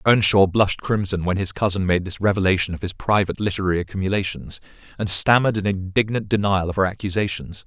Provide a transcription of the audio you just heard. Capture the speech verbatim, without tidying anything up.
Earnshaw blushed crimson when his cousin made this revelation of his private literary accumulations, and stammered an indignant denial of her accusations.